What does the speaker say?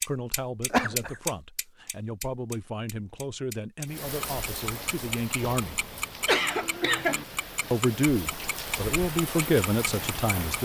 Colonel Talbot is at the front, and you'll probably find him closer than any other officer to the Yankee Army. Overdue, but it will be forgiven at such a time as this.